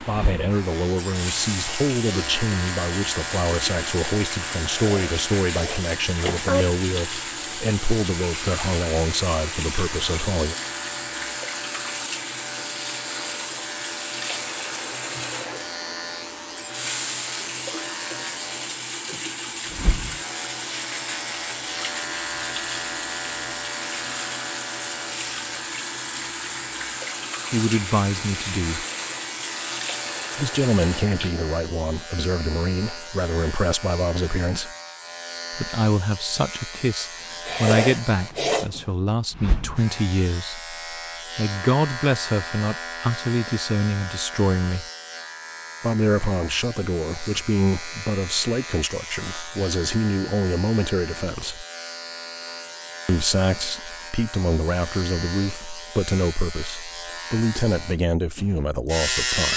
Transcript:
Bob had entered the lower room, seized hold of the chains by which the flour sacks were hoisted from story to story by connection with the mill wheel, and pulled the rope that hung alongside for the purpose of hauling it. You would advise me to do? This gentleman can't be the right one, observed the Marine, rather impressed by Bob's appearance. But I will have such a kiss when I get back as shall last me 20 years. May God bless her for not utterly disowning and destroying me. Bob thereupon shut the door, which being but of slight construction, was as he knew only a momentary defense. Moved sacks, peeped among the rafters of the roof, but to no purpose. The lieutenant began to fume at the loss of time.